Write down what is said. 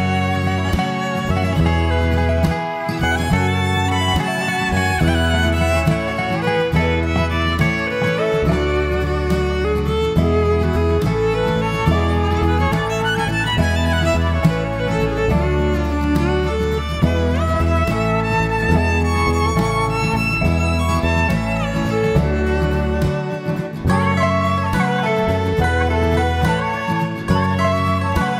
(no speech)